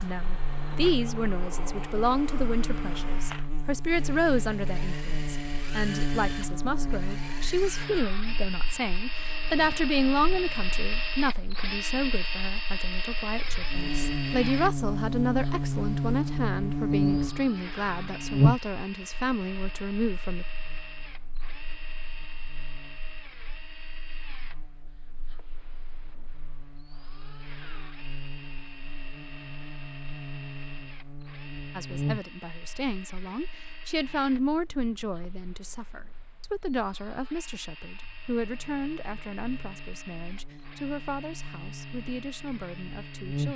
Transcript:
Now, these were noises which belonged to the winter pleasures. Her spirits rose under their influence, and, like Mrs Musgrove, she was feeling, though not saying, that after being long in the country, nothing could be so good for her as a little quiet chirpiness. Lady Russell had another excellent one at hand for being extremely glad that Sir Walter and his family were to remove from the as was evident by her staying so long, she had found more to enjoy than to suffer. With the daughter of Mr Shepherd, who had returned after an unprosperous marriage to her father's house with the additional burden of 2 children.